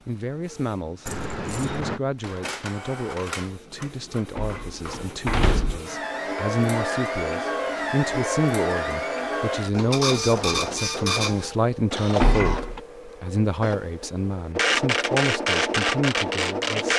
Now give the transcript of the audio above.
In various mammals, the uterus graduates from a double organ with two distinct orifices and two passages, as in the marsupials, into a single organ, which is in no way double except from having a slight internal fold, as in the higher apes and man. In the former state continue to grow as